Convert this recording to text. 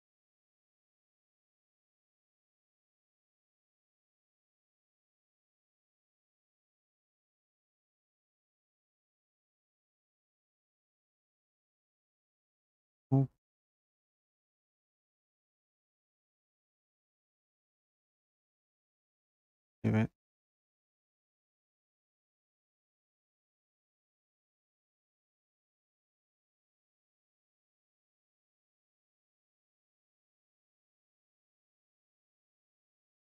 Mmh. Evet.